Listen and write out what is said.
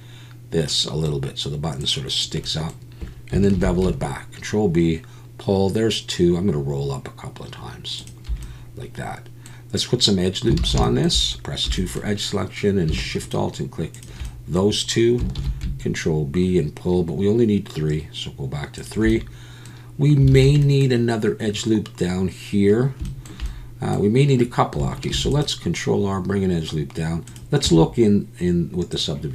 this a little bit so the button sort of sticks up, and then bevel it back. Control B, pull, there's 2. I'm going to roll up a couple of times like that. Let's put some edge loops on this. Press 2 for edge selection and Shift Alt and click those 2. Control B and pull, but we only need 3, so go back to 3. We may need another edge loop down here. We may need a couple actually, so let's Control R, bring an edge loop down. Let's look in with the subdivision.